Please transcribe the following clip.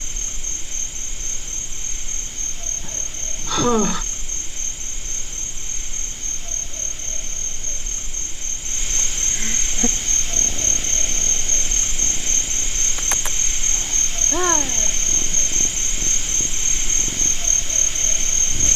(no speech)